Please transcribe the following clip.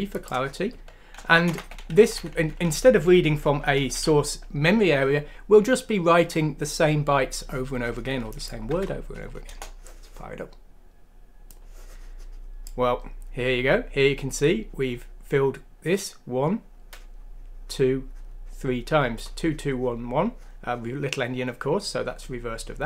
for clarity. And this, instead of reading from a source memory area, we'll just be writing the same bytes over and over again, or the same word over and over again. Let's fire it up. Well, here you go. Here you can see we've filled this 1, 2, 3 times. 2, 2, 1, 1. Little endian, of course, so that's reversed of that.